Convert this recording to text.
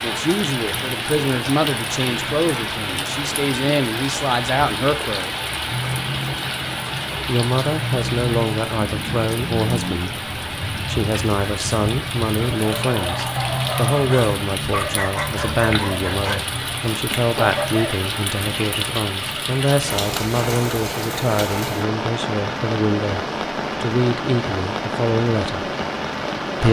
It's usual for the prisoner's mother to change clothes with him. She stays in and he slides out in her clothes. Your mother has no longer either throne or husband. She has neither son, money, nor friends. The whole world, my poor child, has abandoned your mother, and she fell back weeping into her daughter's arms. On their side, the mother and daughter retired into the embrasure of the window to read eagerly the following letter.